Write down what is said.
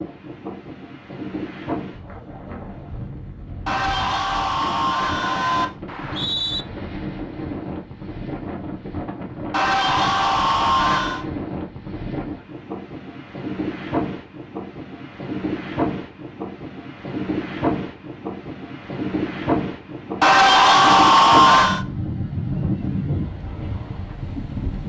(no speech)